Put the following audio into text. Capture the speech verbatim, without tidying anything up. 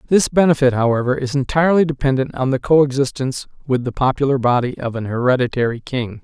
This benefit, however, is entirely dependent on the coexistence with the popular body of an hereditary king.